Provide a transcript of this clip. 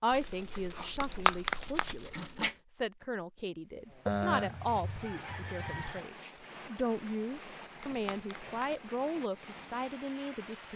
"I think he is shockingly corpulent," said Colonel Katydid, not at all pleased to hear him praised. "Don't you?" a man whose quiet droll look excited in me the disposition